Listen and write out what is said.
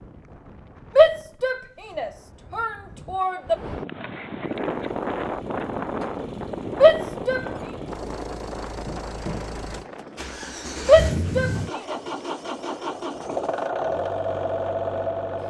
Mr. Penis, turn toward the... Mr. Penis! Mr. Penis!